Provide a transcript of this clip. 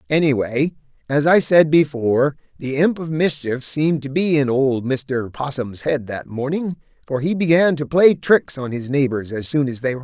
Anyway, as I said before, the imp of mischief seemed to be in old Mr. Possum's head that morning, for he began to play tricks on his neighbors as soon as they were